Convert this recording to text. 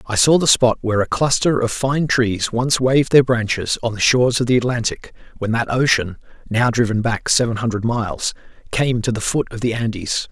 I saw the spot where a cluster of fine trees once waved their branches on the shores of the Atlantic when that ocean, now driven back 700 miles, came to the foot of the Andes.